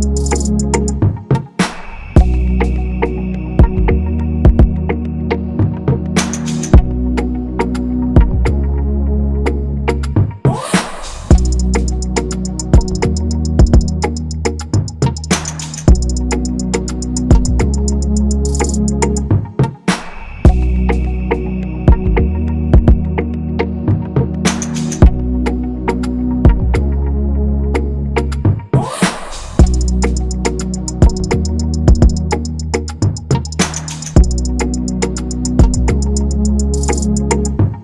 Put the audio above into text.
(no speech)